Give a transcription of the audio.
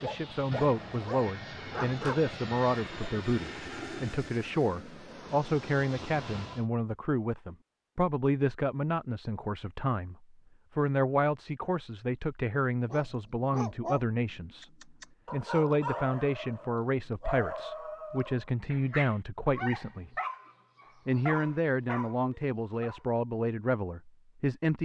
The ship's own boat was lowered, and into this the marauders put their booty, and took it ashore, also carrying the captain and one of the crew with them. Probably this got monotonous in course of time, for in their wild sea courses they took to harrying the vessels belonging to other nations, and so laid the foundation for a race of pirates, which has continued down to quite recently. And here and there down the long tables lay a sprawled belated reveler, his empty